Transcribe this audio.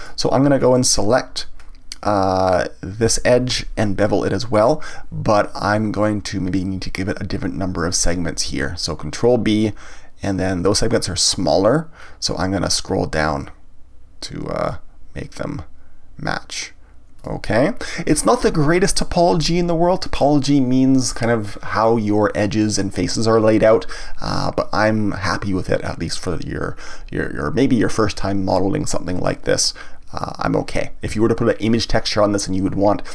So I'm going to go and select this edge and bevel it as well, but I'm going to maybe need to give it a different number of segments here. So Control B, and then those segments are smaller, so I'm going to scroll down to make them match. Okay, it's not the greatest topology in the world. Topology means kind of how your edges and faces are laid out, but I'm happy with it, at least for your maybe your first time modeling something like this. I'm okay. If you were to put an image texture on this and you would want